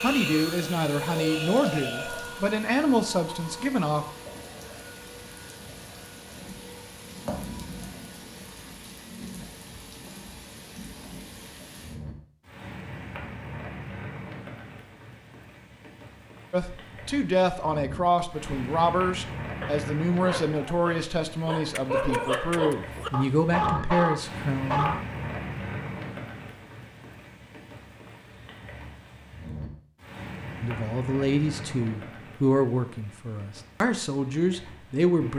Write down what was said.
Honeydew is neither honey nor dew, but an animal substance given off to death on a cross between robbers, as the numerous and notorious testimonies of the people prove. When you go back to Paris, Colonel. And of all the ladies, too, who are working for us. Our soldiers, they were